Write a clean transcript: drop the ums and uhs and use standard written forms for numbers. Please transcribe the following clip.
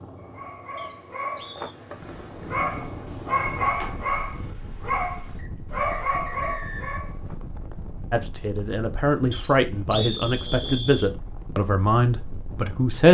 Agitated and apparently frightened by his unexpected visit. Out of her mind, but who said